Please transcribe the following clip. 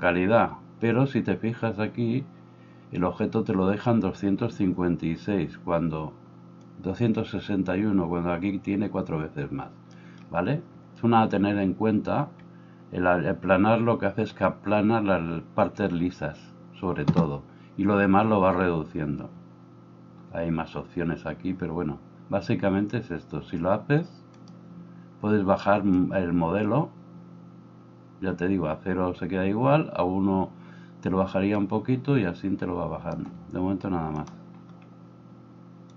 calidad, pero si te fijas aquí, el objeto te lo dejan 256, cuando 261, cuando aquí tiene 4 veces más, ¿vale? Es una a tener en cuenta. El aplanar lo que hace es que aplana las partes lisas, sobre todo, y lo demás lo va reduciendo. Hay más opciones aquí, pero bueno, básicamente es esto. Si lo haces, puedes bajar el modelo, ya te digo, a 0 se queda igual, a 1 te lo bajaría un poquito y así te lo va bajando. De momento nada más.